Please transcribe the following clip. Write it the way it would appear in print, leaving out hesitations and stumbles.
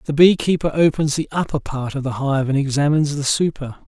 The beekeeper opens the upper part of the hive and examines the super.